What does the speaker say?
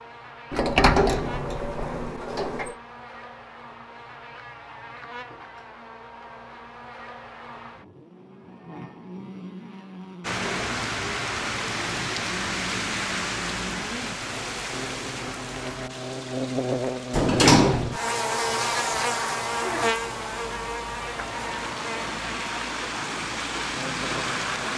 (no speech)